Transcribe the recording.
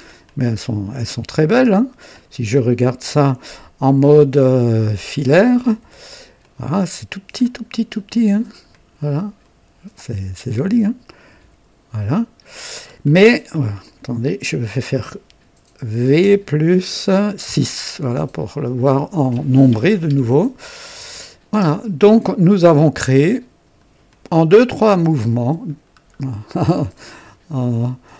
Mais elles sont très belles, hein. Si je regarde ça en mode filaire, voilà, c'est tout petit, hein. Voilà, c'est joli, hein. Voilà. Mais, voilà, attendez, je vais faire V plus 6, voilà, pour le voir en nombré de nouveau. Voilà, donc nous avons créé en 2-3 mouvements,